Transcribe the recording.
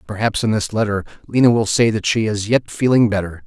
Perhaps in this letter, Lena will say that she is yet feeling better.